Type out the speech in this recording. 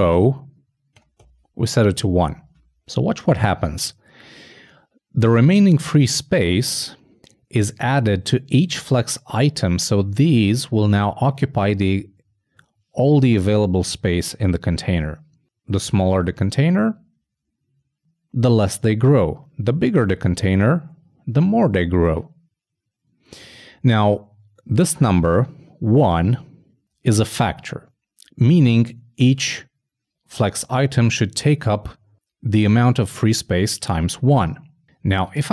0, we set it to 1. So watch what happens. The remaining free space is added to each flex item, so these will now occupy all the available space in the container. The smaller the container, the less they grow. The bigger the container, the more they grow. Now, this number, 1, is a factor, meaning each flex item should take up the amount of free space times 1. Now, if